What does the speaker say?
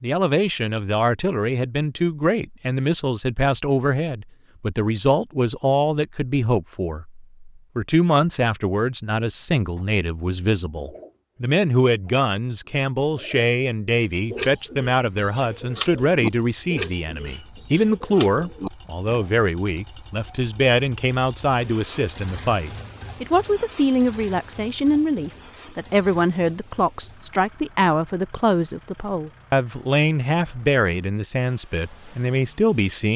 The elevation of the artillery had been too great, and the missiles had passed overhead, but the result was all that could be hoped for. For 2 months afterwards, not a single native was visible. The men who had guns, Campbell, Shea, and Davy, fetched them out of their huts and stood ready to receive the enemy. Even McClure, although very weak, left his bed and came outside to assist in the fight. It was with a feeling of relaxation and relief that everyone heard the clocks strike the hour for the close of the poll. Have lain half buried in the sandspit, and they may still be seen